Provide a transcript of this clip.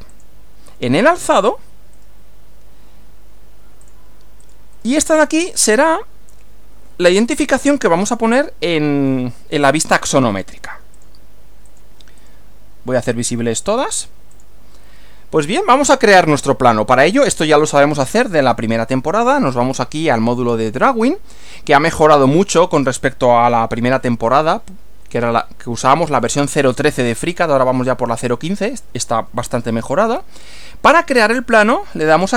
en el alzado. Y esta de aquí será la identificación que vamos a poner en la vista axonométrica. Voy a hacer visibles todas. Pues bien, vamos a crear nuestro plano. Para ello, esto ya lo sabemos hacer de la primera temporada. Nos vamos aquí al módulo de Drawing, que ha mejorado mucho con respecto a la primera temporada, que era que usábamos la versión 0.13 de FreeCAD. Ahora vamos ya por la 0.15, está bastante mejorada. Para crear el plano, le damos